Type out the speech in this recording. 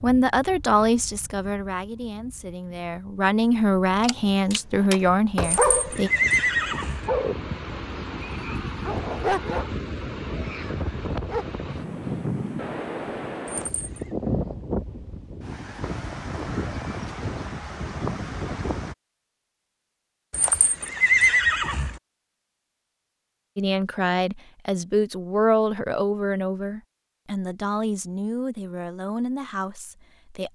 When the other dollies discovered Raggedy Ann sitting there, running her rag hands through her yarn hair, Raggedy Ann cried as Boots whirled her over and over. And the dollies knew they were alone in the house. They